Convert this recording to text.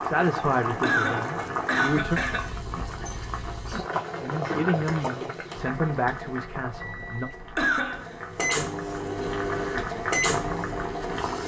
satisfied with this event, he returns and giving him money, sent him back to his castle.